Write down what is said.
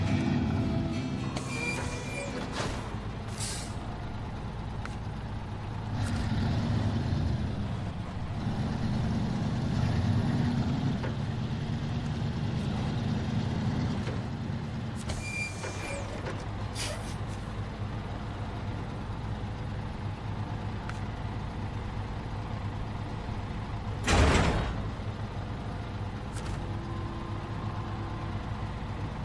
(no speech)